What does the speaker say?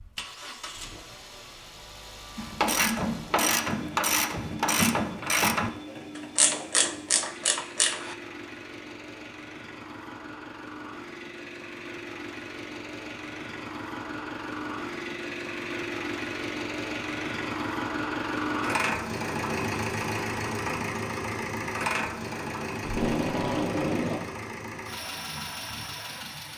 (no speech)